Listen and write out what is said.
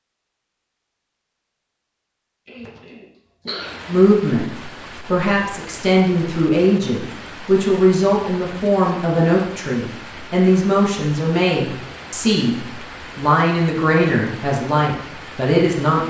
Movement, perhaps extending through ages, which will result in the form of an oak tree, and these motions are made. Seed, lying in the grainer, has life, but it is not